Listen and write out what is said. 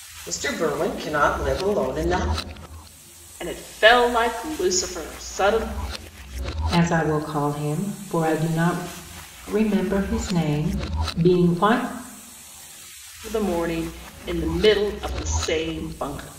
Mr. Berwin cannot live alone in the house. And it fell like Lucifer, suddenly, as I will call him, for I do not remember his name, being white for the morning in the middle of the same bunker.